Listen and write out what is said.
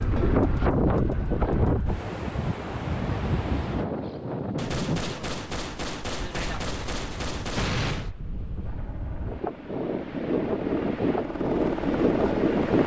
(no speech)